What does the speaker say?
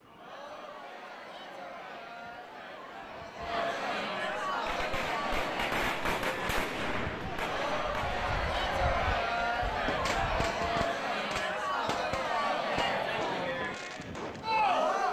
(no speech)